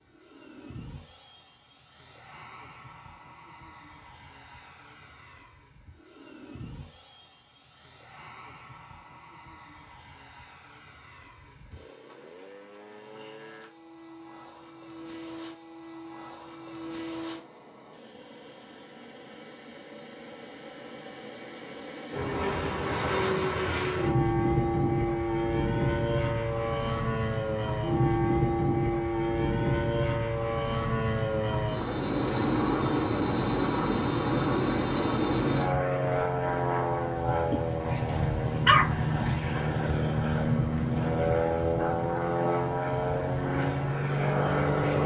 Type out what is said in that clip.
(no speech)